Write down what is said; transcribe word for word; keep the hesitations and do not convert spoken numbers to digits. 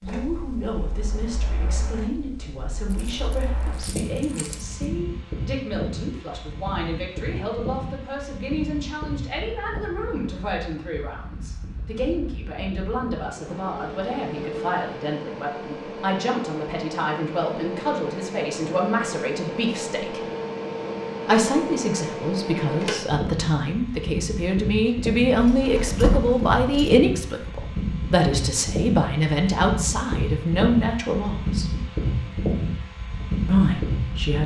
You who know of this mystery, explain it to us, and we shall perhaps be able to see. Dick Milton, flushed with wine and victory, held aloft the purse of guineas and challenged any man in the room to fight in three rounds. The gamekeeper aimed a blunderbuss at the bard, but ere he could fire the deadly weapon, I jumped on the petty tyrant whelp and cudgelled his face into a macerated beefsteak. I cite these examples because, at the time, the case appeared to me to be only explicable by the inexplicable. That is to say, by an event outside of known natural laws. Right, she had